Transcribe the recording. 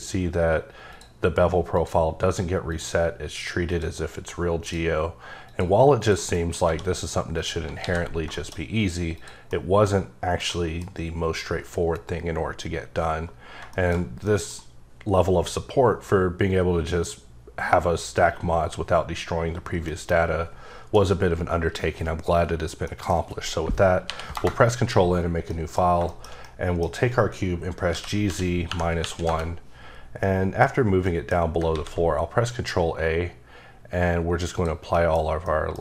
see that the bevel profile doesn't get reset. It's treated as if it's real geo. And while it just seems like this is something that should inherently just be easy, it wasn't actually the most straightforward thing in order to get done. And this level of support for being able to just have us stack mods without destroying the previous data was a bit of an undertaking. I'm glad it has been accomplished. So with that, we'll press Control N and make a new file, and we'll take our cube and press GZ-1. And after moving it down below the floor, I'll press Control A, and we're just going to apply all of our